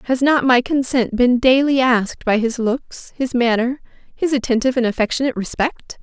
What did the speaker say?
Has not my consent been daily asked by his looks, his manner, his attentive and affectionate respect?